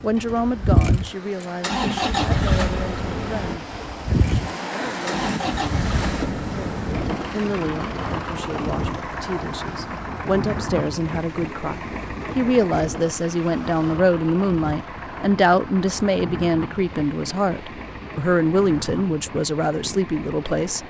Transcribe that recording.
When Jerome had gone, she realized that she had no other intimate friend, and that she was very lonely. Then Lilia, after she had washed up the tea dishes, went upstairs and had a good cry. He realized this as he went down the road in the moonlight, and doubt and dismay began to creep into his heart. For her in Willington, which was a rather sleepy little place,